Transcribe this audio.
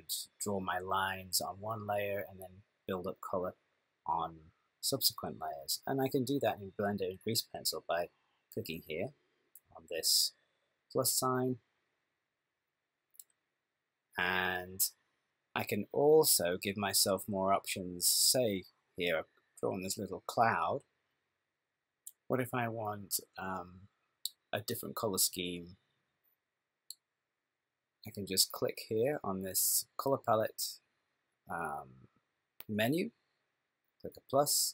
draw my lines on one layer and then build up color on subsequent layers. And I can do that in Blender and Grease Pencil by clicking here on this plus sign. And I can also give myself more options. Say here, I've drawn this little cloud. What if I want a different color scheme? I can just click here on this color palette menu, click a plus,